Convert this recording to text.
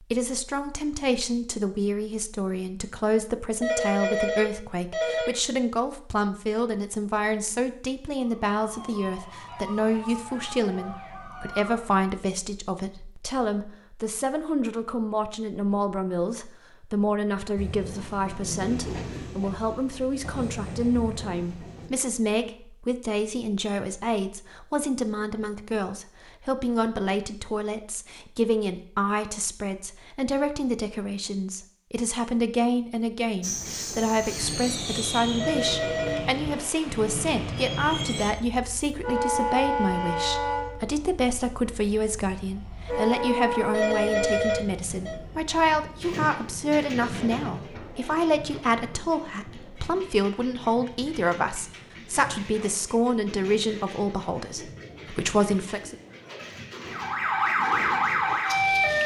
It is a strong temptation to the weary historian to close the present tale with an earthquake, which should engulf Plumfield and its environs so deeply in the bowels of the earth that no youthful Schliemann could ever find a vestige of it. Tell him the 700 will come marching into Marlborough Mills the morning after he gives the 5%, and will help him through his contract in no time. Mrs. Meg, with Daisy and Joe as aides, was in demand among the girls, helping on belated toilettes, giving an eye to spreads, and directing the decorations. It has happened again and again that I have expressed a decided wish, and you have seemed to assent, yet after that you have secretly disobeyed my wish. I did the best I could for you as guardian, and let you have your own way in taking to medicine. My child, you are absurd enough now. If I let you add a tall hat, Plumfield wouldn't hold either of us. Such would be the scorn and derision of all beholders, which was inflexible.